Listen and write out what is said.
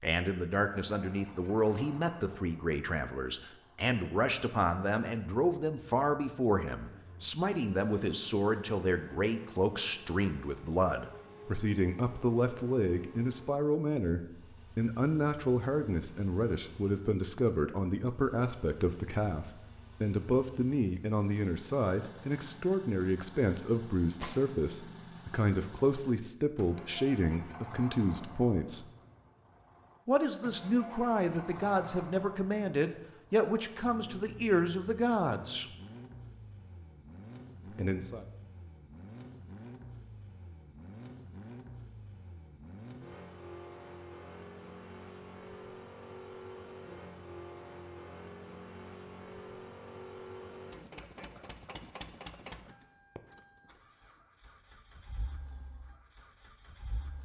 And in the darkness underneath the world he met the 3 gray travelers, and rushed upon them and drove them far before him, smiting them with his sword till their gray cloaks streamed with blood. Proceeding up the left leg in a spiral manner, an unnatural hardness and reddish would have been discovered on the upper aspect of the calf, and above the knee and on the inner side, an extraordinary expanse of bruised surface, a kind of closely stippled shading of contused points. What is this new cry that the gods have never commanded, yet which comes to the ears of the gods? And inside.